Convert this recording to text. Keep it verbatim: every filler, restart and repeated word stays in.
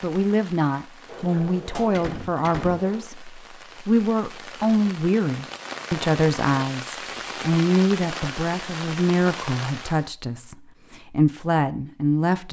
but we lived not when we toiled for our brothers. We were only weary in each other's eyes, and we knew that the breath of a miracle had touched us, and fled and left